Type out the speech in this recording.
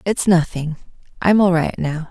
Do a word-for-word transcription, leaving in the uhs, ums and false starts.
It's nothing. I'm all right now.